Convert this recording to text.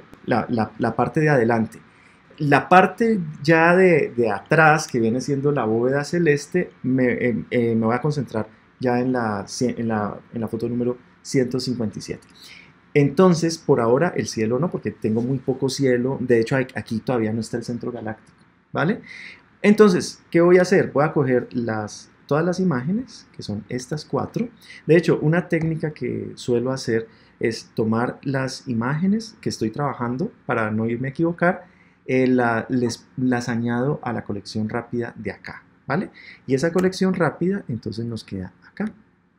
la parte de adelante. La parte ya de atrás, que viene siendo la bóveda celeste, me voy a concentrar ya en la foto número 157. Entonces, por ahora, el cielo no, porque tengo muy poco cielo. De hecho, aquí todavía no está el centro galáctico, ¿vale? Entonces, ¿qué voy a hacer? Voy a coger todas las imágenes, que son estas 4. De hecho, una técnica que suelo hacer es tomar las imágenes que estoy trabajando, para no irme a equivocar, las añado a la colección rápida de acá, ¿vale? Y esa colección rápida entonces nos queda acá,